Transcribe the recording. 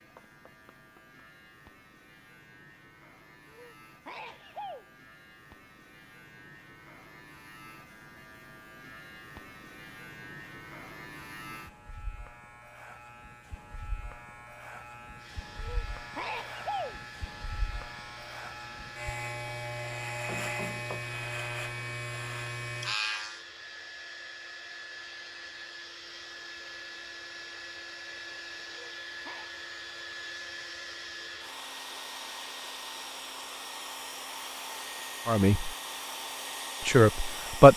Army. Chirp. But